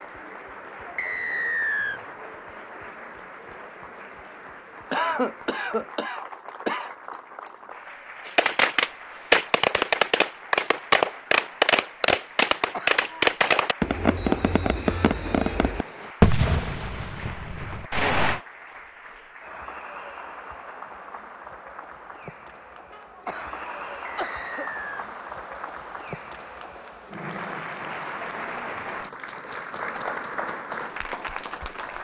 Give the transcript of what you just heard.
(no speech)